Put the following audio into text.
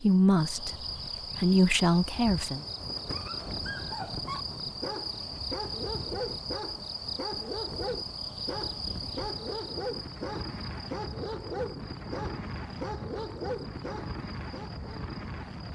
You must, and you shall care of them.